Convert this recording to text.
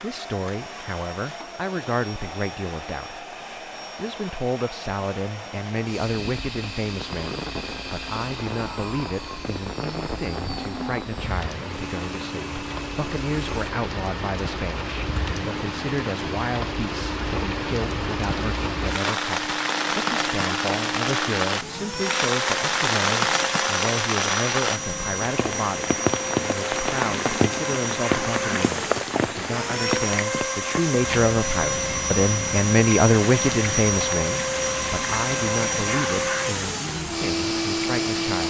This story, however, I regard with a great deal of doubt. It has been told of Saladin and many other wicked and famous men, but I do not believe it is an easy thing to frighten a child into going to sleep. Buccaneers were outlawed by the Spanish, and were considered as wild beasts to be killed without mercy whenever caught. But this downfall of a hero simply shows that Mr. Megg, although he is a member of the piratical body, and is proud to consider himself a buccaneer, did not understand the true nature of a pirate. And many other wicked and famous men, but I do not believe it is an easy thing to frighten a child